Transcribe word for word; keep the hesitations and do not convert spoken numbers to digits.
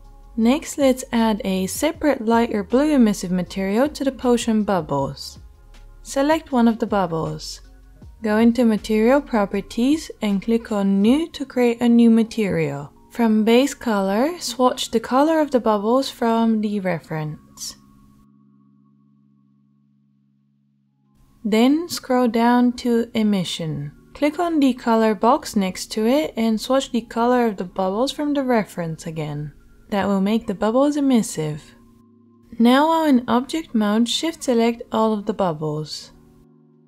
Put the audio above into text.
Next, let's add a separate lighter blue emissive material to the potion bubbles. Select one of the bubbles. Go into Material Properties and click on New to create a new material. From Base Color, swatch the color of the bubbles from the reference. Then scroll down to Emission. Click on the color box next to it and swatch the color of the bubbles from the reference again. That will make the bubbles emissive. Now while in object mode, shift select all of the bubbles.